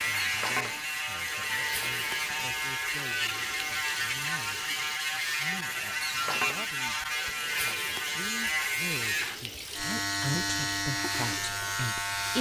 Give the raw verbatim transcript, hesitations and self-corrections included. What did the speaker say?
Out of the hot and